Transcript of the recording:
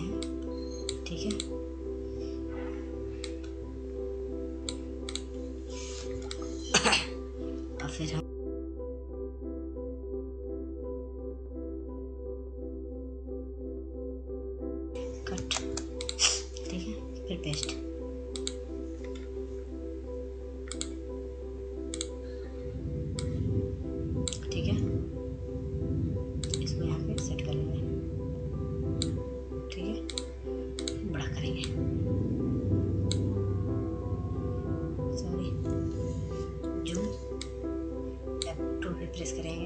ठीक है। और फिर हम कट, ठीक है, फिर पेस्ट। ठीक है, इसको यहाँ पे सेट कर लेंगे। ठीक है, बड़ा करेंगे, सॉरी, जूम F2 पे प्रेस करेंगे।